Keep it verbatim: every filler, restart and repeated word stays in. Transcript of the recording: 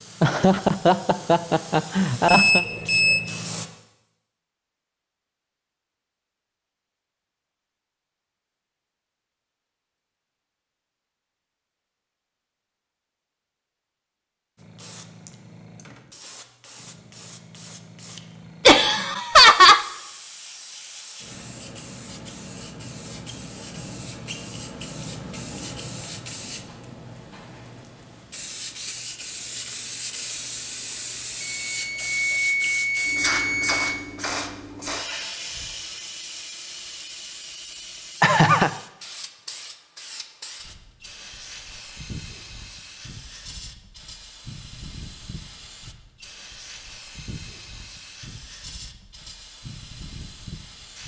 (no speech)